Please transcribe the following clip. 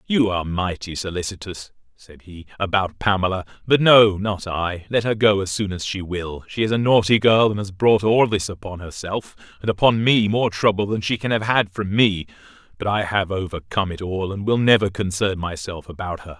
"You are mighty solicitous," said he, "about Pamela, but no, not I. Let her go as soon as she will. She is a naughty girl, and has brought all this upon herself, and upon me more trouble than she can have had from me. But I have overcome it all, and will never concern myself about her.